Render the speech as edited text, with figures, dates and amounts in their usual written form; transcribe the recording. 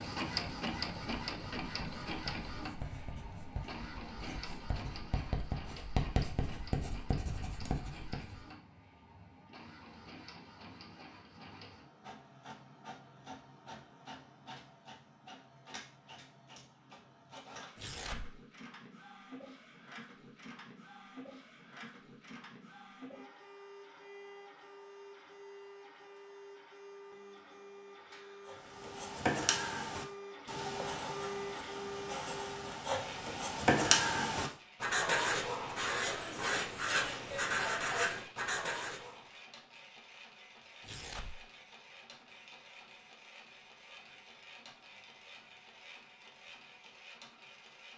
(no speech)